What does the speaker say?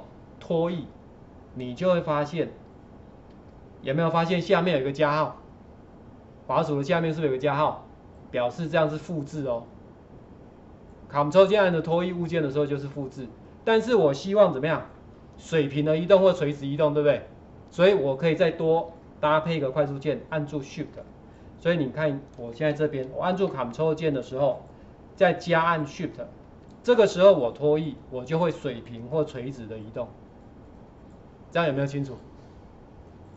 脱役，你就会发现，有没有发现下面有一个加号？滑鼠的下面是不是有个加号？表示这样是复制哦。Ctrl键按着脱役物件的时候就是复制，但是我希望怎么样？水平的移动或垂直移动，对不对？所以我可以再多搭配一个快速键，按住 Shift。所以你看我现在这边，我按住 Ctrl 键的时候，再加按 Shift， 这个时候我脱役，我就会水平或垂直的移动。这样有没有清楚？